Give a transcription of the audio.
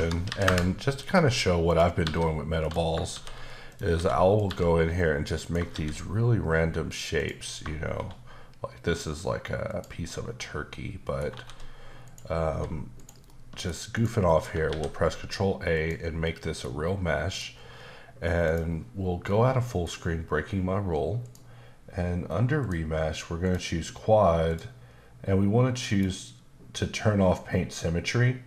And just to kind of show what I've been doing with metal balls is I'll go in here and just make these really random shapes, you know, like this is like a piece of a turkey, but just goofing off here, we'll press Control A and make this a real mesh, and we'll go out of full screen, breaking my rule, and under remesh we're going to choose quad, and we want to choose to turn off paint symmetry.